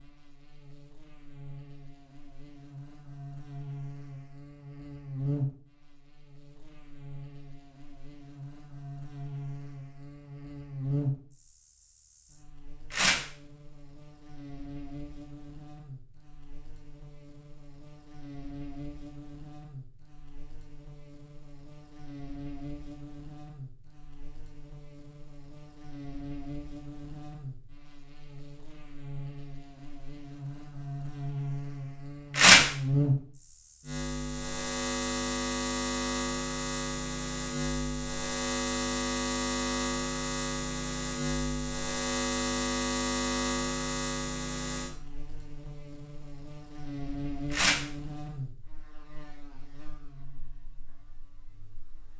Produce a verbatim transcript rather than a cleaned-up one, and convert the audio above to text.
(no speech)